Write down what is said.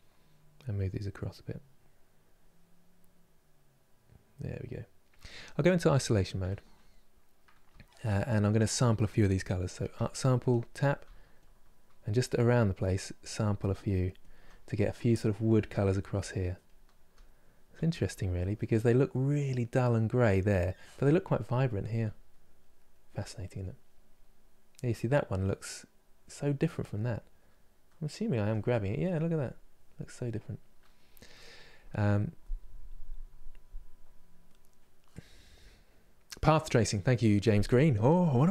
and move these across a bit. There we go. I'll go into isolation mode, and I'm going to sample a few of these colours. So sample, tap, and just around the place sample a few to get a few sort of wood colours across here. It's interesting really, because they look really dull and grey there, but they look quite vibrant here. Fascinating, isn't it? Yeah, you see that one looks so different from that. I'm assuming I am grabbing it. Yeah, look at that. Looks so different. Path tracing. Thank you, James Green. Oh, what